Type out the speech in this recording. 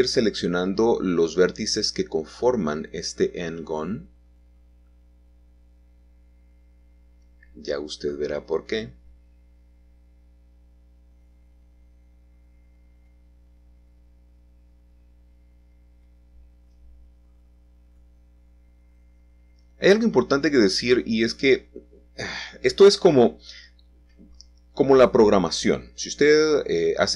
ir seleccionando los vértices que conforman este n-gon. Ya usted verá por qué. Hay algo importante que decir, y es que esto es como la programación. Si usted hace